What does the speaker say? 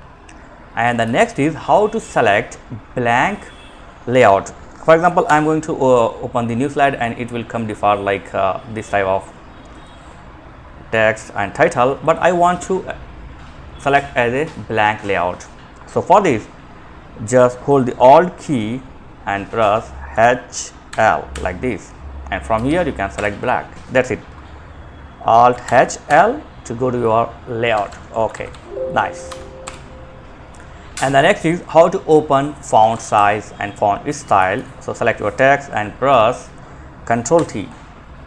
And the next is how to select blank layout. For example, I am going to open the new slide and it will come default like this type of text and title, but I want to select as a blank layout. So for this, just hold the Alt key and press HL like this, and from here you can select black. That's it. Alt HL to go to your layout. Okay, nice. And the next is how to open font size and font style. So select your text and press Ctrl T.